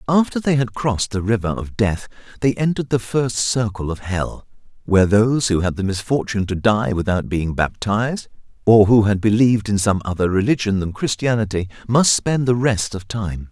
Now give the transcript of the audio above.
After they had crossed the river of death, they entered the first circle of hell, where those who had the misfortune to die without being baptized, or who had believed in some other religion than Christianity, must spend the rest of time.